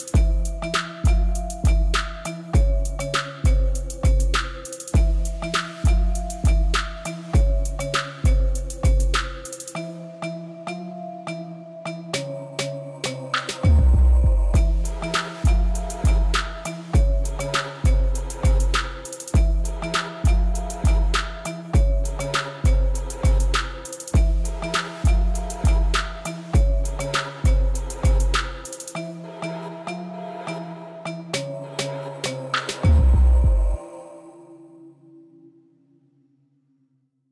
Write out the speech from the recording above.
(no speech)